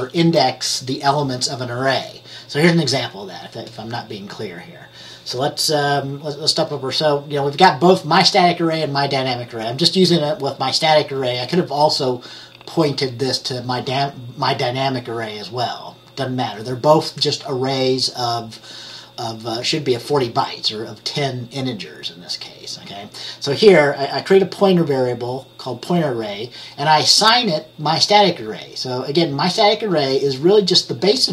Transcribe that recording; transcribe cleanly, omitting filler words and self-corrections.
index the elements of an array. So here's an example of that, if I'm not being clear here. So let's step over. So we've got both my static array and my dynamic array. I'm just using it with my static array. I could have also pointed this to my dynamic array as well. Doesn't matter. They're both just arrays of should be 40 bytes, or of 10 integers in this case. Okay. So here I create a pointer variable called pointer array, and I assign it my static array. So again, my static array is really just the base